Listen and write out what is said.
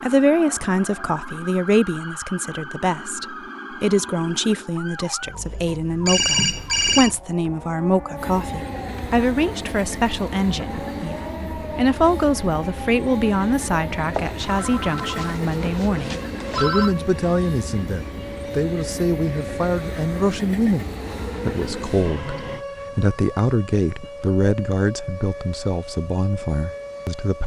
Of the various kinds of coffee, the Arabian is considered the best. It is grown chiefly in the districts of Aden and Mocha, whence the name of our Mocha coffee. I've arranged for a special engine here, and if all goes well, the freight will be on the sidetrack at Shazi Junction on Monday morning. The women's battalion isn't there. They will say we have fired on Russian women. It was cold, and at the outer gate, the Red Guards had built themselves a bonfire to the